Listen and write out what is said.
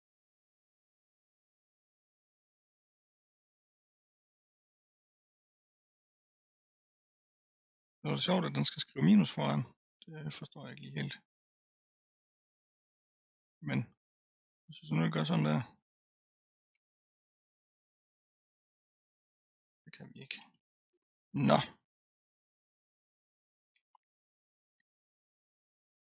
Det var sjovt, at den skal skrive minus foran. Det forstår jeg ikke lige helt. Men hvis jeg nu gør sådan der, det kan vi ikke. Nå.